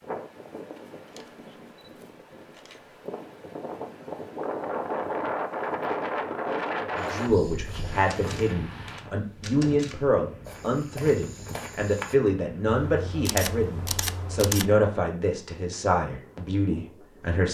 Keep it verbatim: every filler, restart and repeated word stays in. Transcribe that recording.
Jewel which had been hidden, a union pearl unthridded, and the filly that none but he had ridden. So he notified this to his sire, Beauty, and her